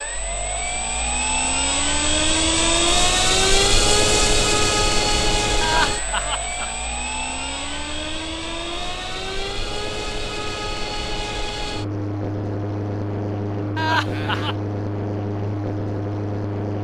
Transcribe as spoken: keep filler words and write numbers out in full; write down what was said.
Ha ha ha!